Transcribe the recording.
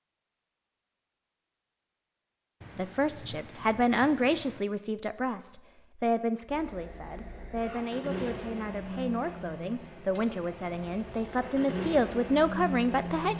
The first ships had been ungraciously received at Brest. They had been scantily fed, they had been able to obtain neither pay nor clothing. The winter was setting in, they slept in the fields with no covering but the hedge